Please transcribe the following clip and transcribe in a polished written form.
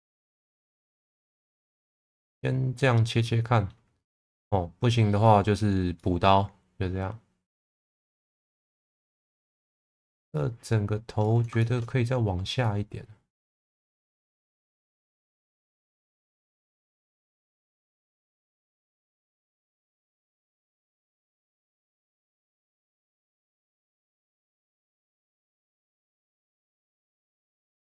先这样切切看。哦，不行的话就是补刀，就这样。整个头觉得可以再往下一点。